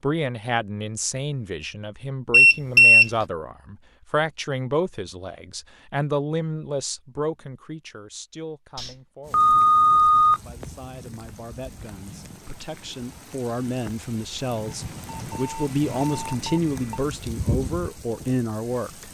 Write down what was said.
Brian had an insane vision of him breaking the man's other arm, fracturing both his legs, and the limbless, broken creature still coming forward. By the side of my barbette guns, protection for our men from the shells, which will be almost continually bursting over or in our work.